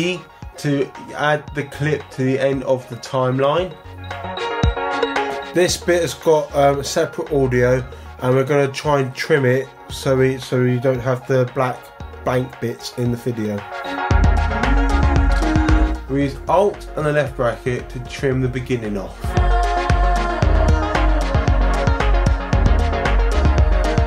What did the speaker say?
to add the clip to the end of the timeline. This bit has got separate audio, and we're going to try and trim it so you don't have the black blank bits in the video. We use Alt and the left bracket to trim the beginning off.